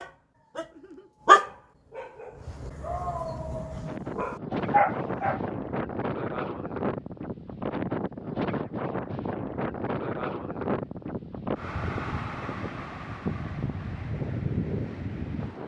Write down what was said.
(no speech)